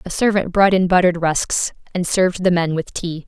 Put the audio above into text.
A servant brought in buttered rusks and served the men with tea.